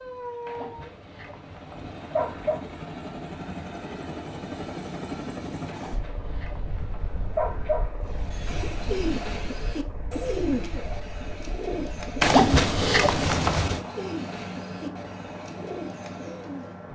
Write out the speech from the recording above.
(no speech)